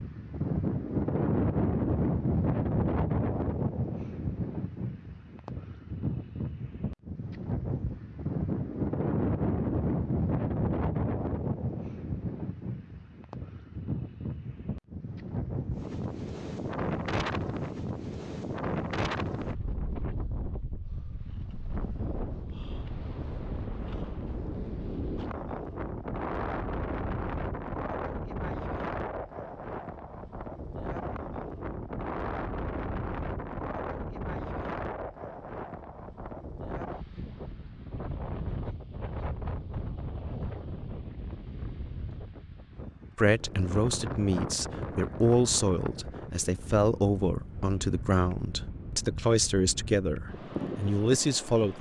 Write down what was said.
Bread and roasted meats were all soiled as they fell over onto the ground. The cloisters together, and Ulysses followed